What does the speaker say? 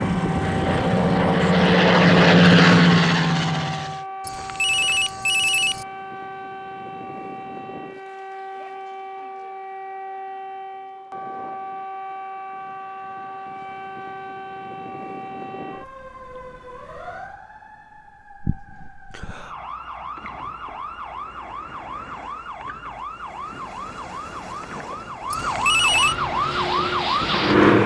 (no speech)